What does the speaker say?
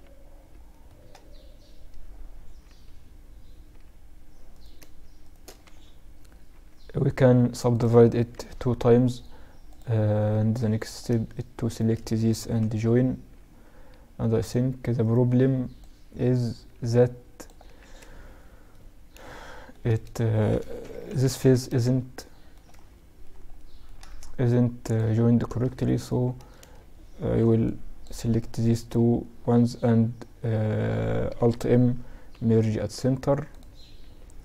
We can subdivide it 2 times, and the next step is to select this and join. And I think the problem is that this phase isn't joined correctly, so I will select these 2 ones and Alt M merge at center,